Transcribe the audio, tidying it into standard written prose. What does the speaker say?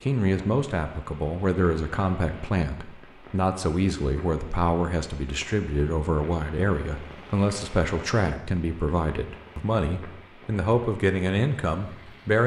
Machinery is most applicable where there is a compact plant, not so easily where the power has to be distributed over a wide area, unless a special track can be provided. Money, in the hope of getting an income,